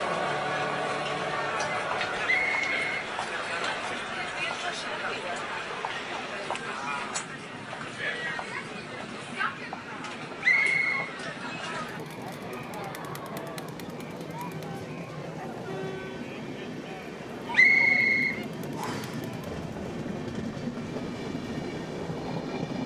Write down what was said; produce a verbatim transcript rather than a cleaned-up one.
(no speech)